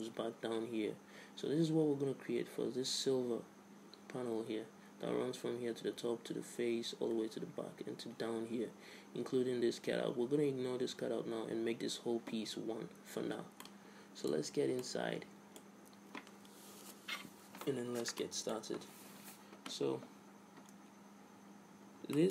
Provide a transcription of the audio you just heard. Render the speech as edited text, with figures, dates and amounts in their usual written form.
back down here. So this is what we're going to create for this silver panel here that runs from here to the top, to the face, all the way to the back, and to down here, including this cutout. We're going to ignore this cutout now and make this whole piece one for now. So let's get inside and then let's get started. So this